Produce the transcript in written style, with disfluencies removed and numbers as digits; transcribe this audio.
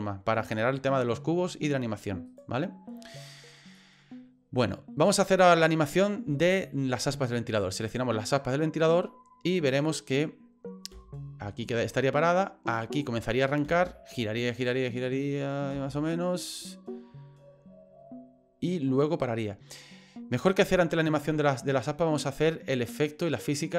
para generar el tema de los cubos y de la animación, ¿vale? Bueno, vamos a hacer ahora la animación de las aspas del ventilador. Seleccionamos las aspas del ventilador y veremos que aquí estaría parada, aquí comenzaría a arrancar, giraría más o menos y luego pararía. Mejor que hacer ante la animación de las aspas, vamos a hacer el efecto y la física